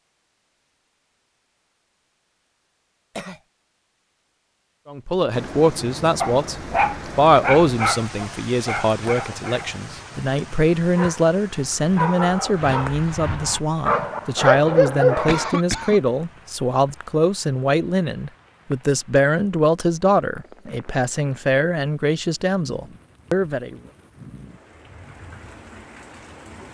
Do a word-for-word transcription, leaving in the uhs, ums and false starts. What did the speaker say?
Strong pull at headquarters, that's what. Bar owes him something for years of hard work at elections. The knight prayed her in his letter to send him an answer by means of the swan. The child was then placed in his cradle, swathed close in white linen. With this baron dwelt his daughter, a passing fair and gracious damsel. Serve at a